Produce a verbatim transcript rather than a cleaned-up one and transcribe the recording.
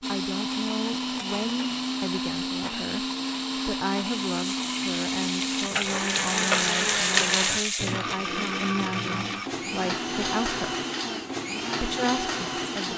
I don't know when I began to love her, but I have loved her and felt alone all my life, and I love her so that I cannot imagine life without her. But you're asking, said the